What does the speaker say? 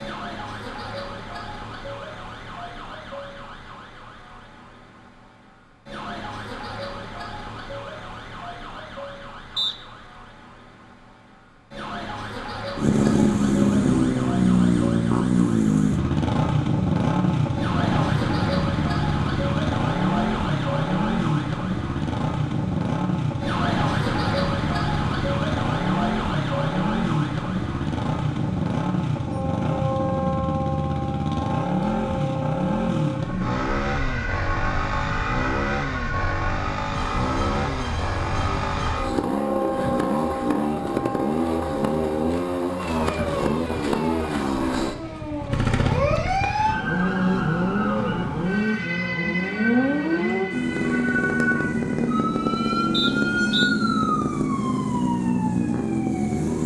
(no speech)